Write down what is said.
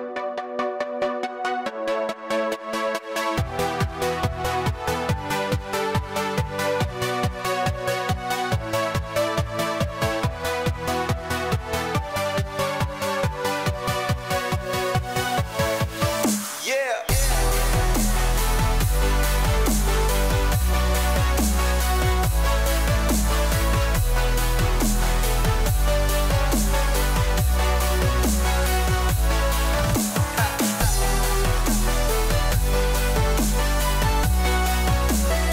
(no speech)